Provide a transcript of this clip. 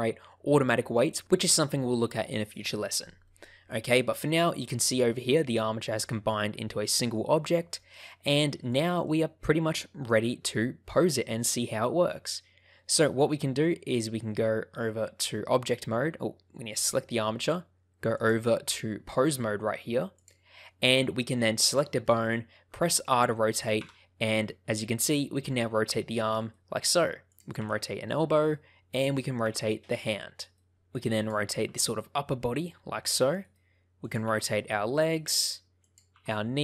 automatic weights, which is something we'll look at in a future lesson. Okay, but for now, you can see over here, the armature has combined into a single object, and now we are pretty much ready to pose it and see how it works. So what we can do is we can go over to object mode. We need to select the armature, go over to pose mode right here, and we can then select a bone, press R to rotate, and as you can see, we can now rotate the arm like so. We can rotate an elbow, and we can rotate the hand. We can then rotate the sort of upper body like so. We can rotate our legs, our knees,